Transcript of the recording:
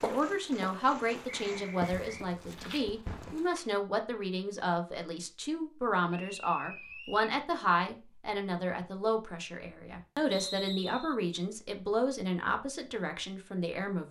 In order to know how great the change of weather is likely to be, we must know what the readings of at least 2 barometers are, one at the high and another at the low pressure area. Notice that in the upper regions, it blows in an opposite direction from the air movement.